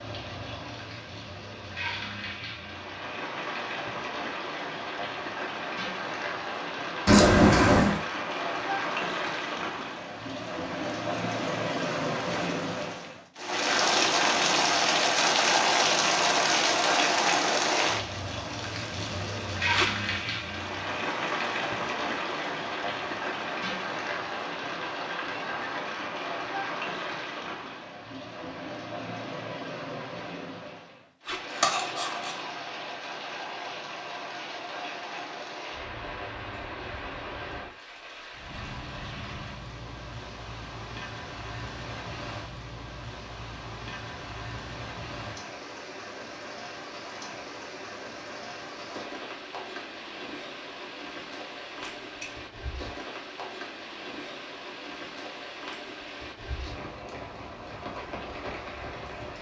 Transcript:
(no speech)